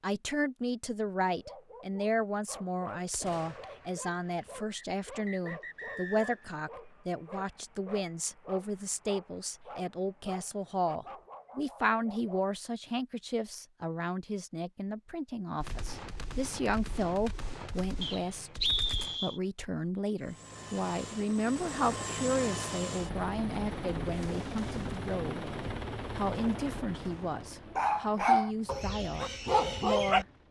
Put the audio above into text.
I turned me to the right, and there once more I saw, as on that first afternoon, the weathercock that watched the winds over the stables at Oldcastle Hall. We found he wore such handkerchiefs around his neck in the printing office. This young fellow went west, but returned later. Why, remember how curiously O'Brien acted when we hunted the road, how indifferent he was, how he used dialogue, more